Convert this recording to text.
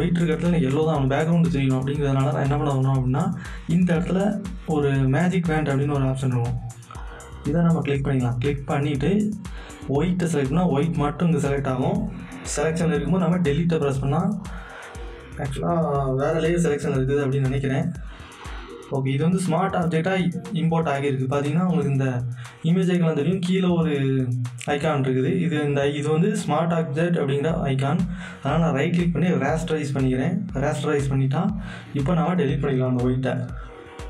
போயிட்டு இருக்க இடத்துல எனக்கு எல்லோ தான் அவன் பேக்ரவுண்டு தெரியணும் அப்படிங்கிறதுனால நான் என்ன பண்ணணும் அப்படின்னா இந்த இடத்துல ஒரு மேஜிக் பேண்ட் அப்படின்னு ஒரு ஆப்ஷன் இருக்கும். இதை நம்ம கிளிக் பண்ணிக்கலாம். கிளிக் பண்ணிவிட்டு ஒயிட்டை செலக்ட் பண்ணால் ஒயிட் மட்டும் இங்கே செலக்ட் ஆகும். செலெக்ஷன் இருக்கும்போது நம்ம டெலீட்டை ப்ரெஸ் பண்ணால் ஆக்சுவலாக வேறு லேயர் செலெக்ஷன் இருக்குது அப்படின்னு நினைக்கிறேன். ஓகே, இது வந்து ஸ்மார்ட் ஆப்ஜெக்டாக இம்போர்ட் ஆகியிருக்கு. பார்த்தீங்கன்னா உங்களுக்கு இந்த இமேஜ் ஐக்கான் தெரியும், கீழே ஒரு ஐக்கான் இருக்குது. இது வந்து ஸ்மார்ட் ஆப்ஜெக்ட் அப்படிங்கிற ஐக்கான். அதனால் நான் ரைட் கிளிக் பண்ணி ரேஸ்டரைஸ் பண்ணிக்கிறேன். ரேஸ்டரைஸ் பண்ணிட்டா இப்போ நம்ம டெலீட் பண்ணிக்கலாம் அந்த ஒயிட்டை.